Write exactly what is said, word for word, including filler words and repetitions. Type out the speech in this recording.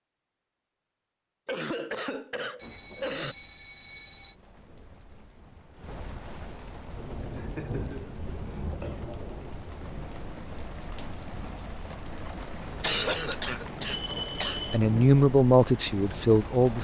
An innumerable multitude filled all the